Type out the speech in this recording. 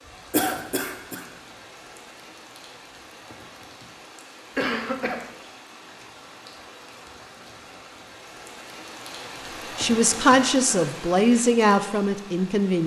She was conscious of blazing out from it inconveniently.